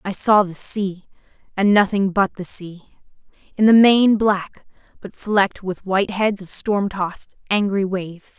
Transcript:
I saw the sea, and nothing but the sea. In the main black, but flecked with white heads of storm-tossed, angry waves.